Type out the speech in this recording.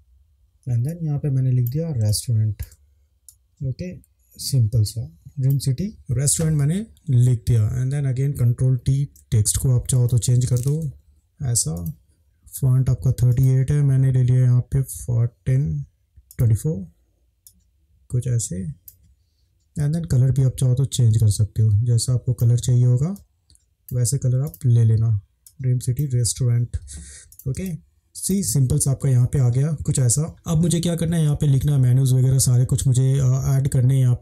And then यहाँ पे मैंने लिख दिया रेस्टोरेंट। ओके, सिंपल सा ड्रीम सिटी रेस्टोरेंट मैंने लिख दिया। And then again Ctrl+T, text को आप चाहो तो चेंज कर दो ऐसा। फॉन्ट आपका 38 है, मैंने ले लिया यहाँ पे 1024 कुछ ऐसे। एंड देन कलर भी आप चाहो तो चेंज कर सकते हो, जैसा आपको कलर चाहिए होगा वैसे कलर आप ले लेना। Dream city restaurant. Okay, simple सा आपका यहाँ पे आ गया कुछ ऐसा। अब मुझे क्या करना है, यहाँ पे लिखना है मेन्यूज़ वगैरह सारे कुछ मुझे ऐड करने हैं यहाँ